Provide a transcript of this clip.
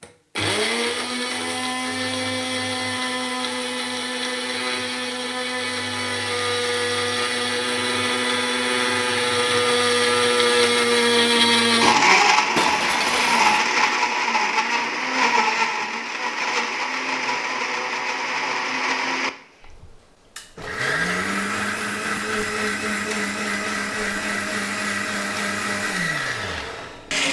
(no speech)